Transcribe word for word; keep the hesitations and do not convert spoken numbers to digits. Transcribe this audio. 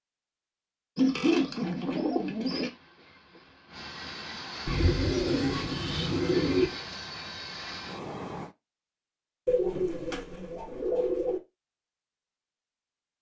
(no speech)